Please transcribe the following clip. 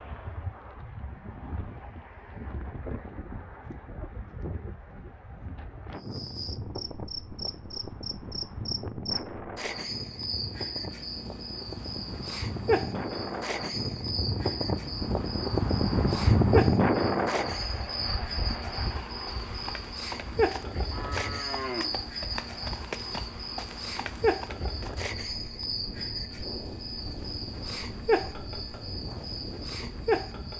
(no speech)